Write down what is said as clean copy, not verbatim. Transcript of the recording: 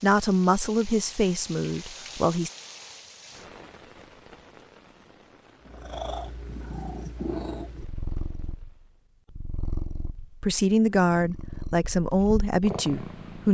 Not a muscle of his face moved while he preceding the guard like some old habitué who